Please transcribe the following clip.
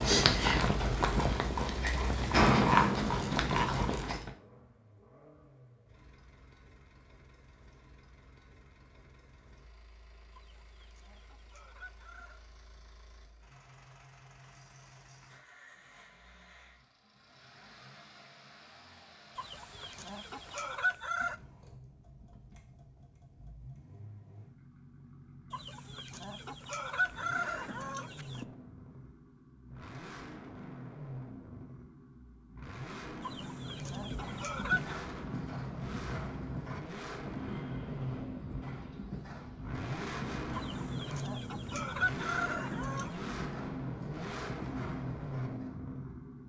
(no speech)